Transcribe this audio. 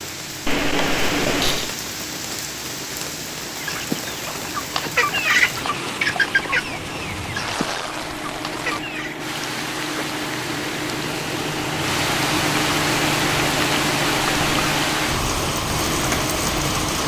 (no speech)